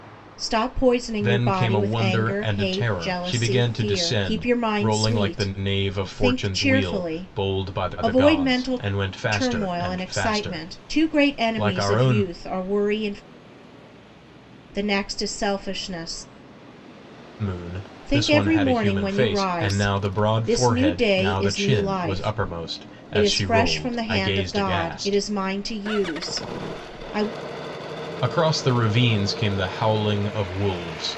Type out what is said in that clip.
Stop poisoning your body with anger, hate, jealousy, she began to descend, keep your mind rolling sweet. Like the nave of Fortune's wheel, bowled by the Avoid gods, mental and went faster turmoil and excitement. Two great enemies like of youth are worry and the next is selfishness. Moon. Think every morning when you rise. And now the broad forehead, now the chin was uppermost. As it is fresh from the hand of God. It is mine to use. Across the ravines came the howling of wolves.